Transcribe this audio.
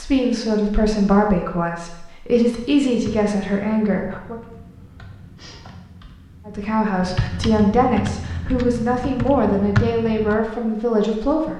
Seeing the sort of person Barbaik was, it is easy to guess at her anger at the cowhouse to young Dennis, who was nothing more than a day labourer from the village of Plover.